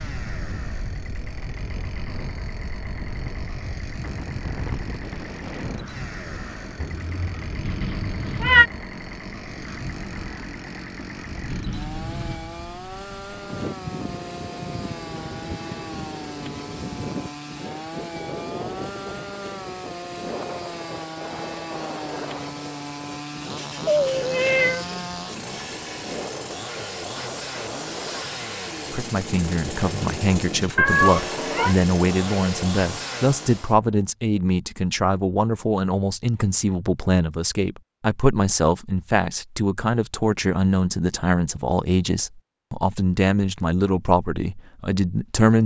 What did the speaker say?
Pricked my finger and covered my handkerchief with the blood, and then awaited Lawrence in bed. Thus did Providence aid me to contrive a wonderful and almost inconceivable plan of escape. I put myself, in fact, to a kind of torture unknown to the tyrants of all ages. Often damaged my little property. I determined